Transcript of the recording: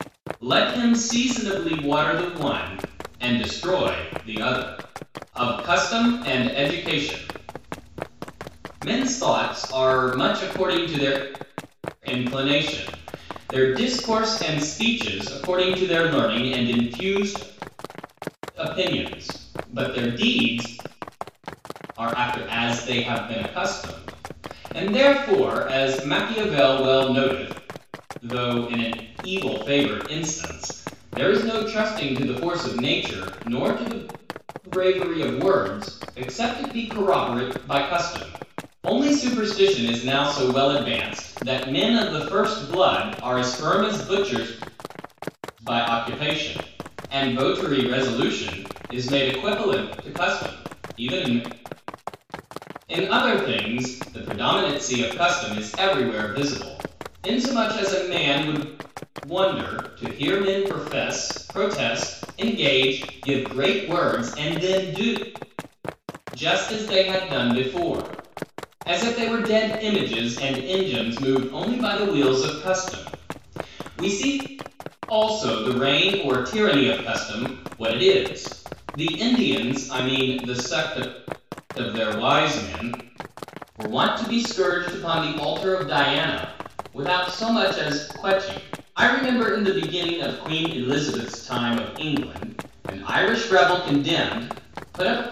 Let him seasonably water the one and destroy the other. Of custom and education. Men's thoughts are much according to their inclination, their discourse and speeches according to their learning and infused opinions, but their deeds are after as they have been accustomed. And therefore, as Machiavel well noted, though in an evil-favored instance, there is no trusting to the force of nature, nor to the bravery of words, except it be corroborated by custom. Only superstition is now so well advanced that men of the first blood are as firm as butchers by occupation, and votary resolution is made equivalent to custom. Even in other things, the predominancy of custom is everywhere visible, insomuch as a man would wonder to hear men profess, protest, engage, give great words, and then do just as they had done before, as if they were dead images and engines moved only by the wheels of custom. We see also the reign or tyranny of custom, what it is. The Indians, I mean the sect of their wise men, were wont to be scourged upon the altar of Diana without so much as quenching. I remember in the beginning of Queen Elizabeth's time of England, an Irish rebel condemned, put up